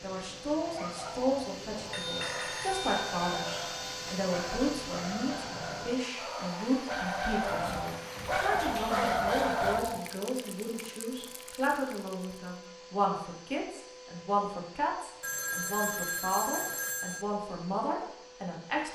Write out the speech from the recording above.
There were stalls and stalls of vegetables, just like Father's, and there were booths where meat and fish and wood and beef were sold. Imagine how many boys and girls in wooden shoes clattered along with them, one for kids, and one for cats, and one for father, and one for mother, and an extra